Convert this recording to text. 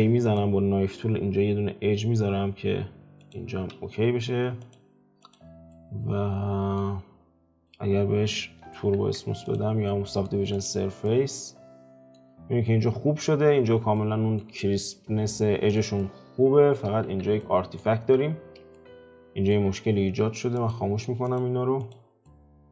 میزنم با نایف تول اینجا یه دونه اج میذارم که اینجا اوکی بشه و اگر بهش توربو اسموث بدم یا همون ساب دیویژن سرفیس میبینید که اینجا خوب شده. اینجا کاملا اون کریسپنس اجشون خوبه، فقط اینجا یک آرتیفکت داریم. اینجا یه مشکلی ایجاد شده، من خاموش میکنم اینا رو.